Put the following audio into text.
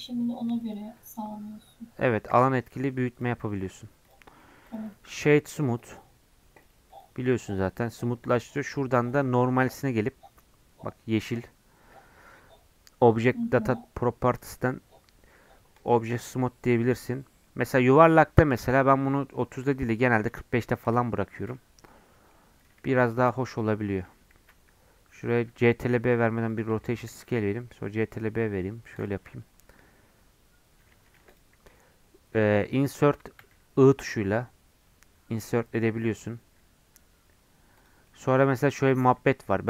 Şimdi ona göre sağlıyorsun. Evet, alan etkili büyütme yapabiliyorsun. Evet. Shade Smooth. Biliyorsun zaten. Smoothlaştırıyor. Şuradan da normalisine gelip bak yeşil. Object Data Properties'ten Object Smooth diyebilirsin. Mesela yuvarlakta mesela ben bunu 30'da değil de genelde 45'te falan bırakıyorum. Biraz daha hoş olabiliyor. Şuraya CTRL-B vermeden bir rotation scale vereyim. Sonra CTRL-B vereyim. Şöyle yapayım. Insert I tuşuyla insert edebiliyorsun. Sonra mesela şöyle bir muhabbet var.